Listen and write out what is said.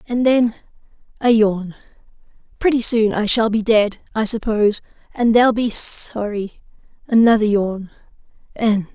And then a yawn. Pretty soon I shall be dead, I suppose, and they'll be sorry. Another yawn. And